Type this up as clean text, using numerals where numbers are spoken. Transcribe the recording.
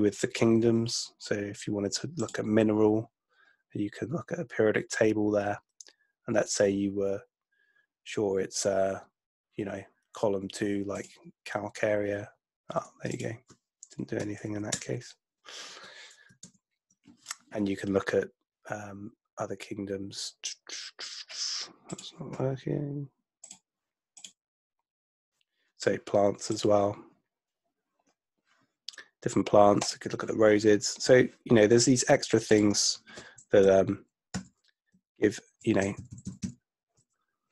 with the kingdoms. So if you wanted to look at mineral, you could look at a periodic table there. And let's say you were sure it's, column 2, like calcarea. Oh, there you go. Didn't do anything in that case. And you can look at other kingdoms. That's not working. So plants as well. Different plants. You could look at the rosids. So, there's these extra things that give,